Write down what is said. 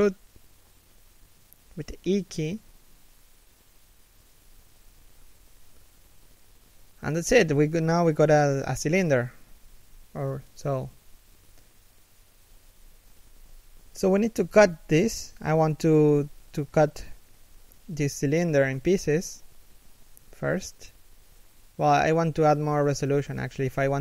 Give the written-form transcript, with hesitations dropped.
with 2. And that's it. Now we got a cylinder, or so. So we need to cut this. I want to cut this cylinder in pieces first. Well, I want to add more resolution actually. If I want